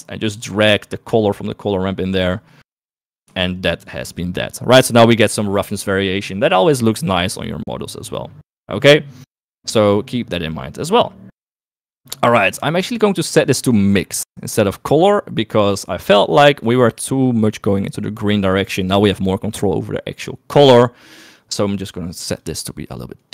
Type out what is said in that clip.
I just drag the color from the color ramp in there, and that has been that. Right, so now we get some roughness variation. That always looks nice on your models as well. Okay, so keep that in mind as well. All right, I'm actually going to set this to mix instead of color because I felt like we were too much going into the green direction. Now we have more control over the actual color. So I'm just going to set this to be a little bit